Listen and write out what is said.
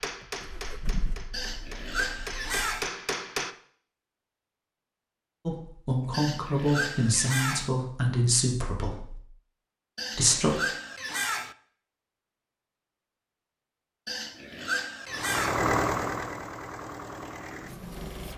Unconquerable, insurmountable, and insuperable. Destruct.